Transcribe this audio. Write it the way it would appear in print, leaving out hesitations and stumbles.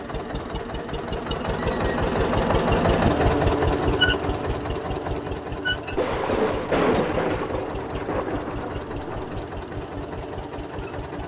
(no speech)